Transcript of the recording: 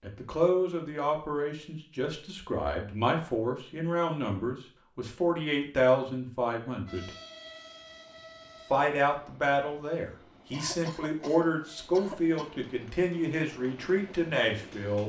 At the close of the operations just described, my force, in round numbers, was 48,500. Fight out the battle there. He simply ordered Schofield to continue his retreat to Nashville